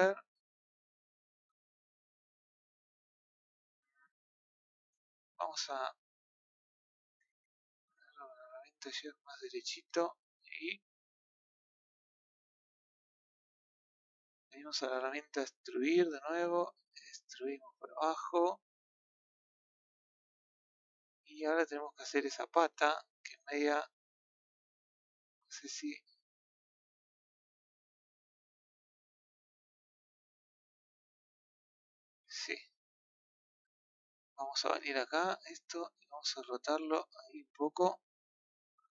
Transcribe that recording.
Vamos a más derechito y venimos a la herramienta destruir de nuevo, destruimos por abajo y ahora tenemos que hacer esa pata que es media, no sé si sí, vamos a venir acá esto y vamos a rotarlo ahí un poco.